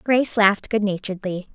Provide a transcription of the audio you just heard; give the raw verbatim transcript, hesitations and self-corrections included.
Grace laughed good-naturedly.